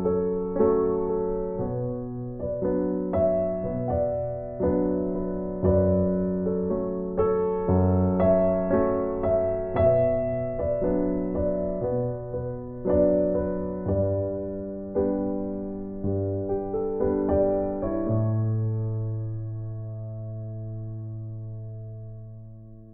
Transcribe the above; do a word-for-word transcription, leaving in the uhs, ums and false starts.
(no speech)